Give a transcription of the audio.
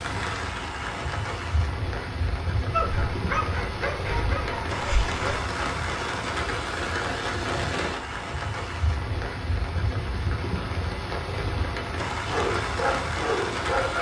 (no speech)